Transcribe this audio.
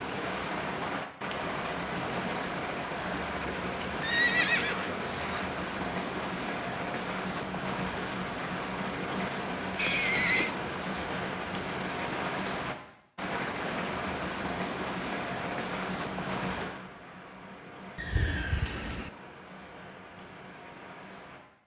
(no speech)